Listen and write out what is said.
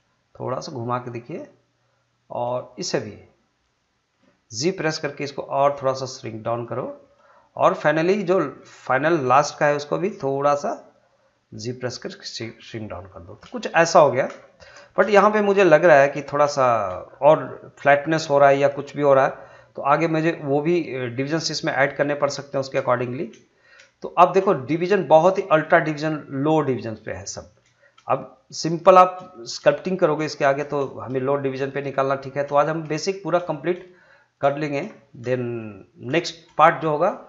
थोड़ा सा घुमा के देखिए, और इसे भी जी प्रेस करके इसको और थोड़ा सा श्रिंक डाउन करो, और फाइनली जो फाइनल लास्ट का है उसको भी थोड़ा सा जी प्रेस कर श्रिंक डाउन कर दो। तो कुछ ऐसा हो गया, बट यहाँ पे मुझे लग रहा है कि थोड़ा सा और फ्लैटनेस हो रहा है या कुछ भी हो रहा है, तो आगे मुझे वो भी डिविजन इसमें ऐड करने पड़ सकते हैं उसके अकॉर्डिंगली। तो अब देखो डिवीजन बहुत ही अल्ट्रा डिवीजन, लो डिवीजन पे है सब। अब सिंपल आप स्कल्पटिंग करोगे इसके आगे तो हमें लो डिवीजन पे निकालना, ठीक है। तो आज हम बेसिक पूरा कंप्लीट कर लेंगे, देन नेक्स्ट पार्ट जो होगा